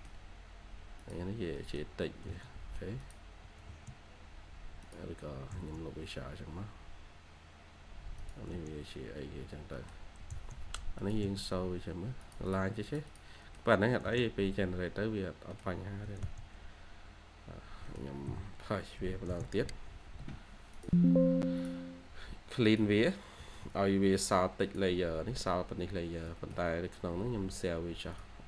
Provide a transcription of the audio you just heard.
nó về chỉ tịnh ok rồi có những lục bị sợ chẳng mất anh về chỉ ấy chẳng tới anh ấy yên sâu chẳng mất like chứ chứ bạn ấy hạt ấy bị chèn rồi tới việc ở phần ha đây nhằm phải về lần tiếp clean vía ai về sao tịch layer này sao tịch layer phần tay nó nhằm xèo về cho